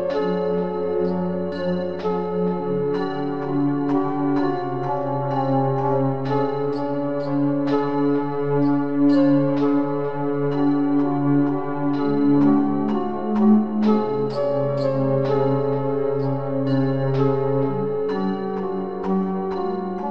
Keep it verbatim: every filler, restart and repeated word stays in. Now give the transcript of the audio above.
(no speech)